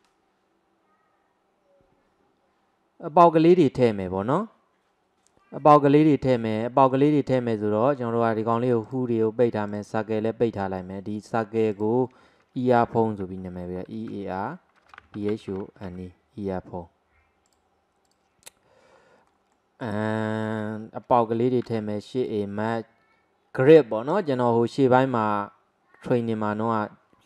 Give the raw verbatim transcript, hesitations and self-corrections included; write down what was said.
အပေါက်ကလေးတွေထည့်မယ်ပေါ့နော်အပေါက်ကလေးတွေထည့်မယ်အပေါက်ကလေးတွေထည့်မယ်ဆိုတော့ကျွန်တော်တို့ကဒီကောင်လေးကိုဟူးတွေကိုပိတ်ထားမယ် circle လည်းပိတ်ထားလိုက်မယ်ဒီ circle ကို earphone ဆိုပြီးနာမည်ပေး e a r p h o n e earphone အမ်အပေါက်ကလေးတွေထည့်မယ်ရှေ့ a mat grip ပေါ့နော်ကျွန်တော်ဟိုရှေ့ပိုင်းမှာ training မှာတော့